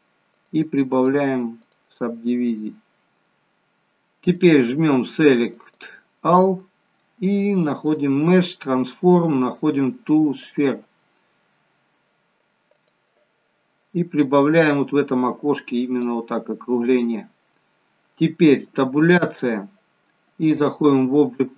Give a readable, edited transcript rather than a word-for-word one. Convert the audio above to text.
и прибавляем subdivизий. Теперь жмем Select All и находим Mesh, Transform, находим To Sphere. И прибавляем вот в этом окошке именно вот так округление. Теперь табуляция. И заходим в Object